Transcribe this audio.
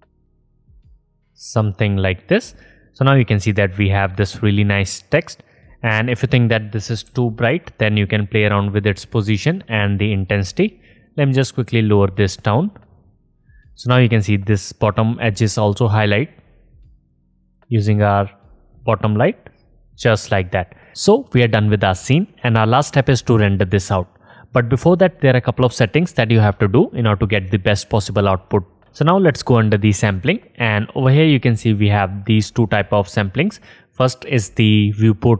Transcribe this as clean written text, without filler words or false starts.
something like this. So now you can see that we have this really nice text, and if you think that this is too bright, then you can play around with its position and the intensity. Let me just quickly lower this down. So now you can see this bottom edges also highlight using our bottom light, just like that. So we are done with our scene, and our last step is to render this out. But before that, there are a couple of settings that you have to do in order to get the best possible output. So now let's go under the sampling, and over here you can see we have these two type of samplings. First is the viewport